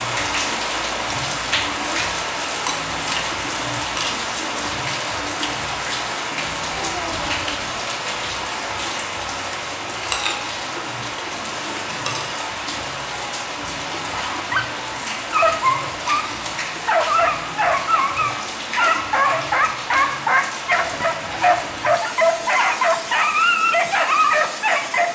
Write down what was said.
(no speech)